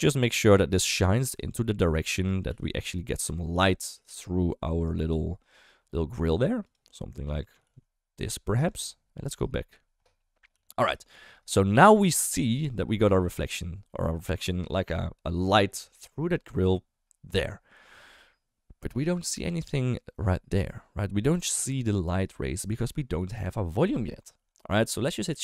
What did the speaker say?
just make sure that this shines into the direction that we actually get some light through our little grill there. Something like this perhaps. And let's go back. All right, so now we see that we got our reflection, like a light through that grill there. But we don't see anything right there, right? We don't see the light rays because we don't have a volume yet. All right, so let's just hit